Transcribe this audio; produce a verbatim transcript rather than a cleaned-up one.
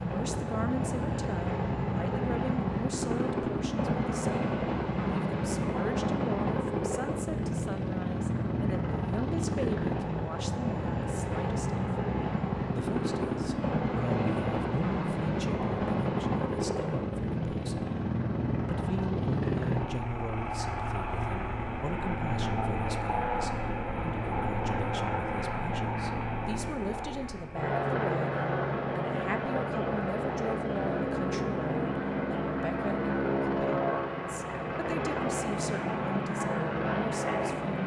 Wash the garments in a tub, lightly rubbing the more soiled portions with the soap. Leave them submerged in water from sunset to sunrise, and then the youngest baby can wash them without the slightest effort. The first is, while we have no friendship or connection with a skin-loving person, but feel only a general sympathy with him or a compassion for his pains, and a congratulation with his pleasures. These were lifted into the back of the wagon, and a happier couple never drove along the country road than Rebecca and her companions. But they did receive certain undesirable morsels from